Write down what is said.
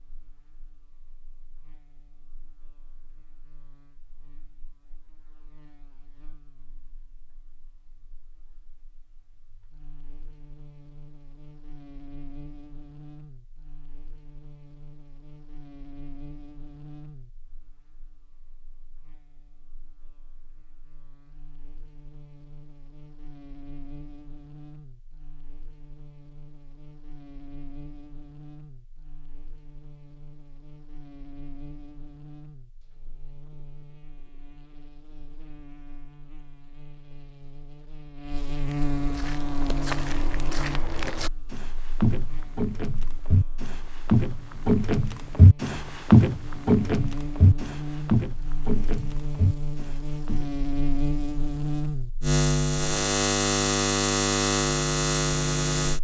(no speech)